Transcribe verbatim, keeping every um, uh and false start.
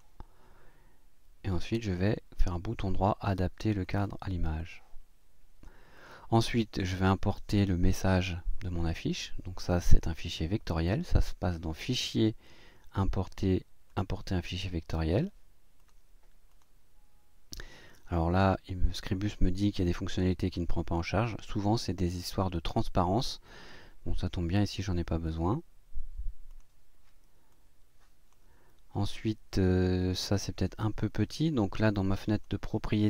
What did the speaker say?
Et ensuite, je vais faire un bouton droit, adapter le cadre à l'image. Ensuite, je vais importer le message de mon affiche. Donc ça, c'est un fichier vectoriel. Ça se passe dans Fichier, Importer, importer un fichier vectoriel. Alors là, Scribus me dit qu'il y a des fonctionnalités qu'il ne prend pas en charge. Souvent, c'est des histoires de transparence. Bon, ça tombe bien, ici, j'en ai pas besoin. Ensuite, euh, ça c'est peut-être un peu petit. Donc là, dans ma fenêtre de propriété,